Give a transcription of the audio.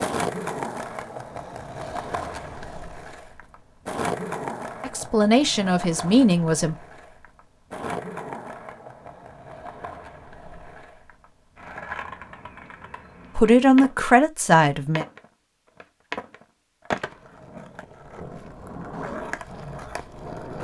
Explanation of his meaning was important. Put it on the credit side of me.